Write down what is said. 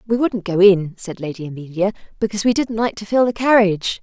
"We wouldn't go in," said Lady Amelia, "because we didn't like to fill the carriage."